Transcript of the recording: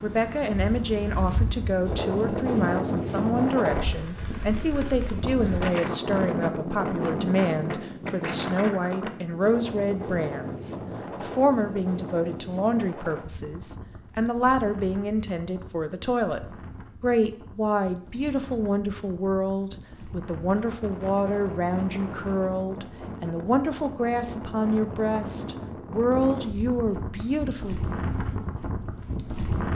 Rebecca and Emma Jane offered to go 2 or 3 miles in some one direction and see what they could do in the way of stirring up a popular demand for the Snow White and Rose Red brands, the former being devoted to laundry purposes and the latter being intended for the toilet. Great, wide, beautiful, wonderful world, with the wonderful water round you curled, and the wonderful grass upon your breast, world, you are beautiful.